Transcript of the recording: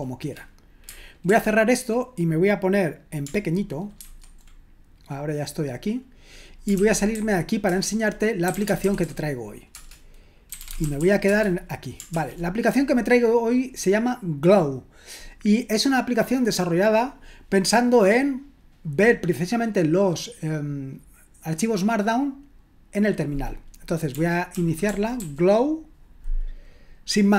como quieran. Voy a cerrar esto y me voy a poner en pequeñito. Ahora ya estoy aquí. Y voy a salirme de aquí para enseñarte la aplicación que te traigo hoy. Y me voy a quedar aquí. Vale, la aplicación que me traigo hoy se llama Glow. Y es una aplicación desarrollada pensando en ver precisamente los archivos Markdown en el terminal. Entonces voy a iniciarla, Glow, sin más.